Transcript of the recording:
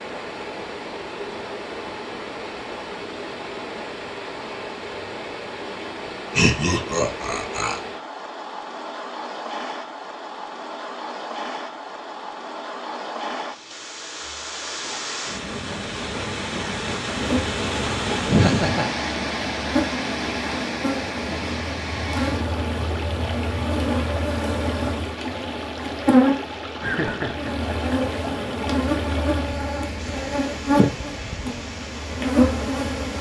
(no speech)